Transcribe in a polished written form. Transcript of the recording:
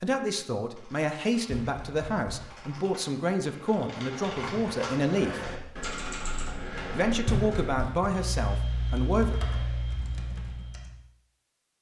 And at this thought, Maia hastened back to the house and bought some grains of corn and a drop of water in a leaf, ventured to walk about by herself and wove